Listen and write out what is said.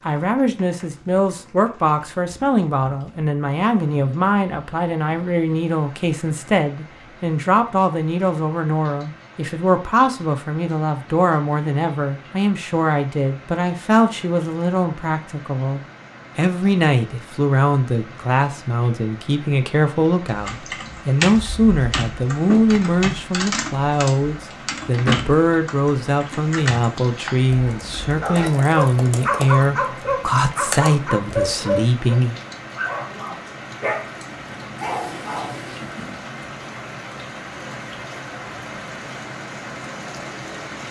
I ravaged Mrs. Mill's workbox for a smelling bottle, and in my agony of mind applied an ivory needle case instead, and dropped all the needles over Nora. If it were possible for me to love Dora more than ever, I am sure I did, but I felt she was a little impracticable. Every night it flew round the glass mountain, keeping a careful lookout, and no sooner had the moon emerged from the clouds than the bird rose up from the apple tree and, circling round in the air, caught sight of the sleeping.